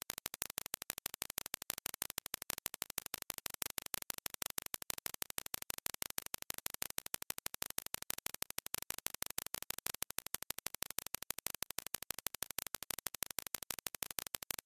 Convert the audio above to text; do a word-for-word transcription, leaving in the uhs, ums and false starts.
(no speech)